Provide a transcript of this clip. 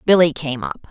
Billy came up.